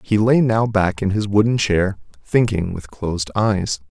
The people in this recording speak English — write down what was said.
He lay now back in his wooden chair, thinking with closed eyes.